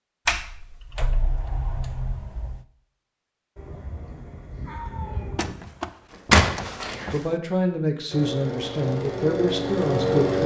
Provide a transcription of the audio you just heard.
but by trying to make Susan understand that there were still, as good